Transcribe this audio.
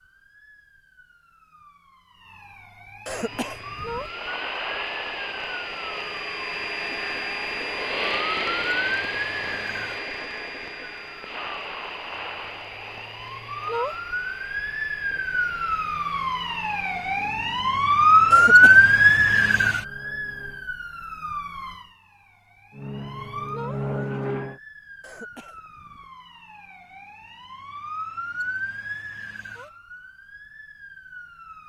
(no speech)